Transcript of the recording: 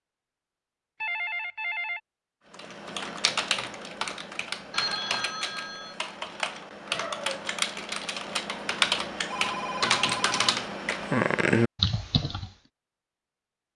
(no speech)